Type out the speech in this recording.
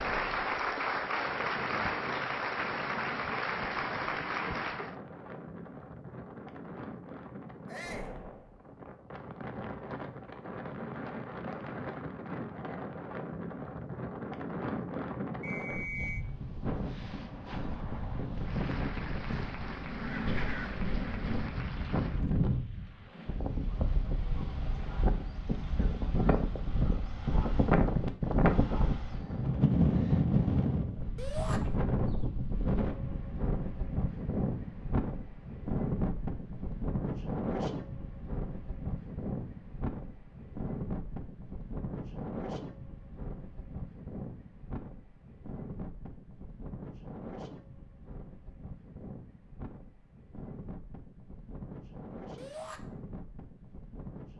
(no speech)